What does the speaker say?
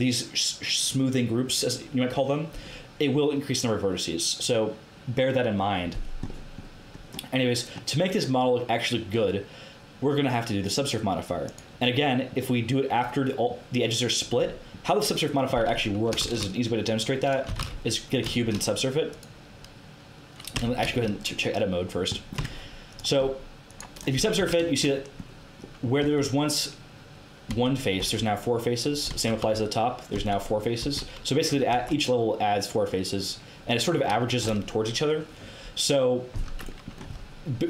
these smoothing groups, as you might call them, it will increase the number of vertices. So bear that in mind. Anyways, to make this model look actually good, we're going to have to do the subsurf modifier. And again, if we do it after the edges are split, how the subsurf modifier actually works is an easy way to demonstrate that is get a cube and subsurf it. And we'll actually go ahead and check edit mode first. So if you subsurf it, you see that where there was once one face, there's now 4 faces. Same applies to the top. There's now 4 faces. So basically, each level adds 4 faces, and it sort of averages them towards each other. So